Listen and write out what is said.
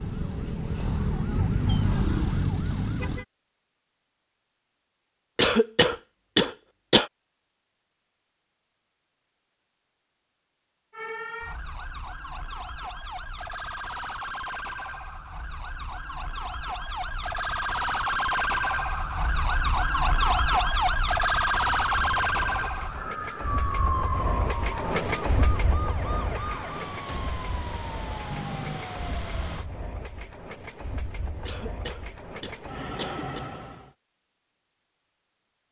(no speech)